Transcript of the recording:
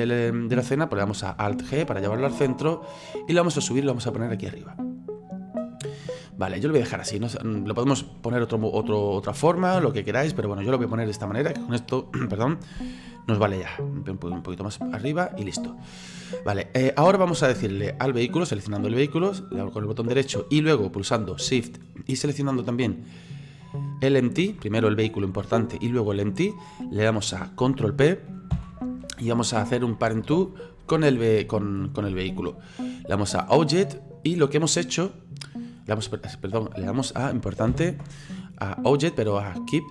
de la escena, pues le damos a Alt-G para llevarlo al centro y lo vamos a subir y lo vamos a poner aquí arriba. Vale, yo lo voy a dejar así, ¿no? Lo podemos poner otra forma, lo que queráis, pero bueno, yo lo voy a poner de esta manera, que con esto, perdón, nos vale ya. Un poquito más arriba y listo. Vale, ahora vamos a decirle al vehículo, seleccionando el vehículo, con el botón derecho y luego pulsando Shift y seleccionando también el empty, primero el vehículo importante y luego el empty, le damos a Control P y vamos a hacer un parent to con el vehículo. Le damos a Object y lo que hemos hecho, le damos a importante, a Object, pero a Keep